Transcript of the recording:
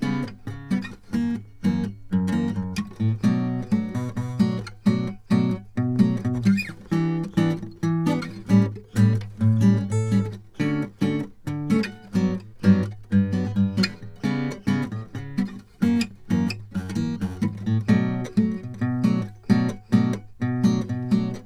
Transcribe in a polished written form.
(no speech)